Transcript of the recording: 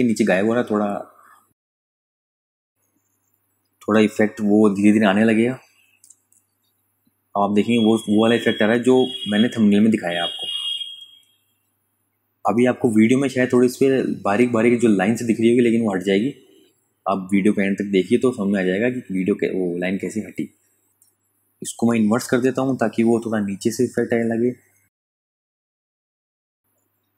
नीचे गायब हो रहा है, थोड़ा इफेक्ट वो धीरे धीरे आने लगेगा। अब आप देखेंगे वो वाला इफेक्ट आ रहा है जो मैंने थंबनेल में दिखाया आपको। अभी आपको वीडियो में शायद थोड़ी सी बारीक बारीक जो लाइन से दिख रही होगी, लेकिन वो हट जाएगी। आप वीडियो के एंड तक देखिए तो समझ में आ जाएगा कि वीडियो के वो लाइन कैसे हटी। इसको मैं इन्वर्स कर देता हूँ ताकि वो थोड़ा नीचे से इफेक्ट आने लगे।